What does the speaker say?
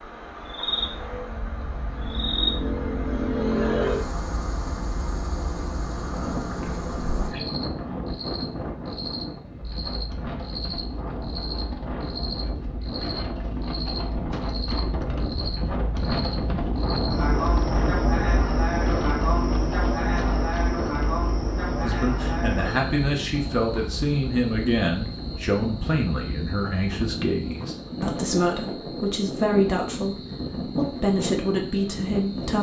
And the happiness she felt at seeing him again shone plainly in her anxious gaze. "But this murder, which is very doubtful, what benefit would it be to him? Tell